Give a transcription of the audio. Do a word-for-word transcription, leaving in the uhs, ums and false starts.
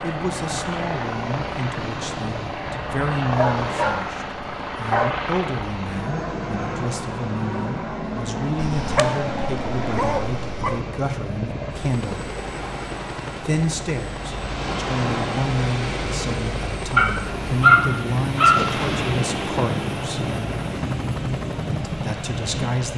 It was a small room into which they looked, very malfurnished. An elderly man, in the dress of a man, was reading a tattered paper by the light of a guttering candle. Thin stairs, which only one man could ascend at a time, connected lines of tortuous corridors. That to disguise